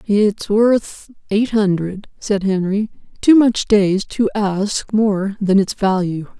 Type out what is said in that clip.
"It's worth 800, said Henry, too much dazed to ask more than its value.